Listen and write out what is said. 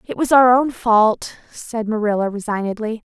"It was our own fault," said Marilla resignedly.